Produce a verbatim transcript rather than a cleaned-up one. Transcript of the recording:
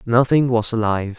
Nothing was alive.